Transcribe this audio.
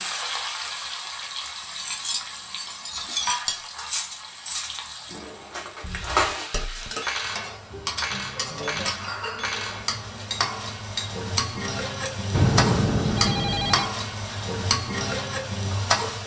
(no speech)